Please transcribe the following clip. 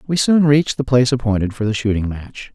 We soon reached the place appointed for the shooting match.